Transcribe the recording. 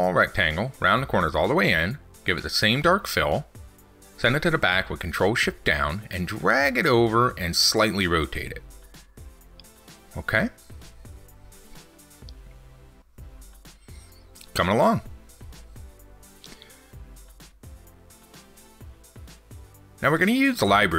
rectangle, round the corners all the way in, give it the same dark fill, send it to the back with Control-Shift down, and drag it over and slightly rotate it. Okay? Coming along. Now we're going to use the library